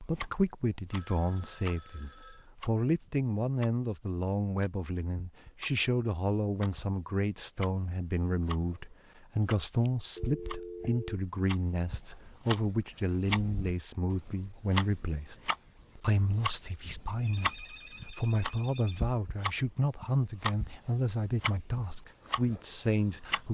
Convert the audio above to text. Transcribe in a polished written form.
But quick-witted Yvonne saved him, for lifting one end of the long web of linen, she showed a hollow when some great stone had been removed, and Gaston slipped into the green nest, over which the linen lay smoothly when replaced. I am lost if he spy me, for my father vowed I should not hunt again unless I did my task. Sweet saint, who